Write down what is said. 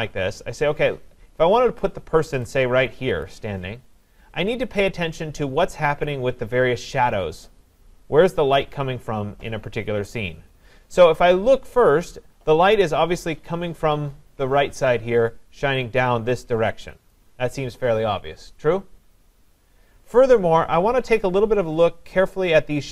like this. I say, okay, if I wanted to put the person, say, right here, standing, I need to pay attention to what's happening with the various shadows. Where's the light coming from in a particular scene? So if I look first, the light is obviously coming from the right side here, shining down this direction. That seems fairly obvious. True? Furthermore, I want to take a little bit of a look carefully at these